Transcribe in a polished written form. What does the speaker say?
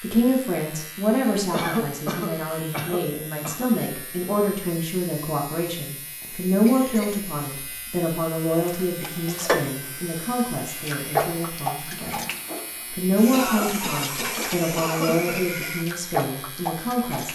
The King of France, whatever sacrifices he might already have made and might still make in order to ensure their cooperation, could no more count upon it than upon the loyalty of the King of Spain in the conquest they were entering upon together. Could no more count upon it than upon the loyalty of the King of Spain in the conquest